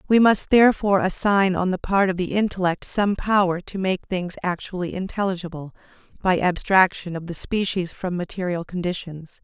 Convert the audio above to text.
We must therefore assign on the part of the intellect some power to make things actually intelligible, by abstraction of the species from material conditions.